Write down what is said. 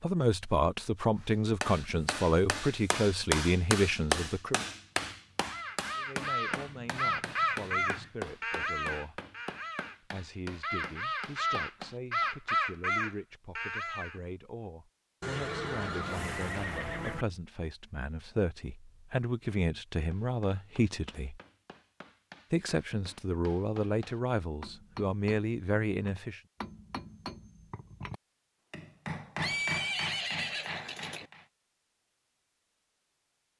For the most part, the promptings of conscience follow pretty closely the inhibitions of the criminal. They may or may not follow the spirit of the law. As he is digging, he strikes a particularly rich pocket of high-grade ore. They have surrounded one of their number, a pleasant-faced man of 30, and were giving it to him rather heatedly. The exceptions to the rule are the late arrivals, who are merely very inefficient.